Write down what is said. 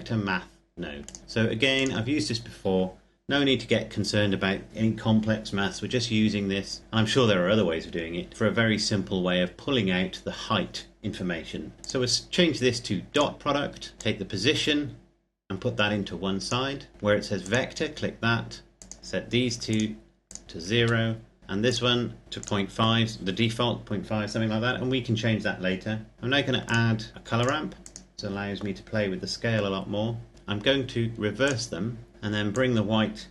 a math node. So again, I've used this before. No need to get concerned about any complex maths. We're just using this, and I'm sure there are other ways of doing it, for a very simple way of pulling out the height information. So we'll change this to dot product, take the position and put that into one side. Where it says vector, click that, set these two to 0 and this one to 0.5, the default 0.5, something like that, and we can change that later. I'm now going to add a color ramp. This allows me to play with the scale a lot more. I'm going to reverse them and then bring the white